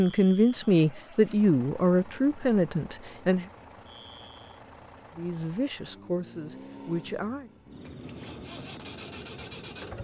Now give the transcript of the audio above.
convince me that you are a true penitent and these vicious courses which I